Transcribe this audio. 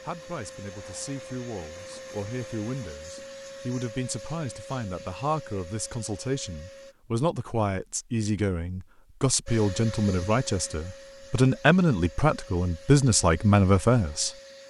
Had Bryce been able to see through walls or hear through windows, he would have been surprised to find that the Harker of this consultation was not the quiet, easygoing, gossipy old gentleman of Wrychester, but an eminently practical and businesslike man of affairs.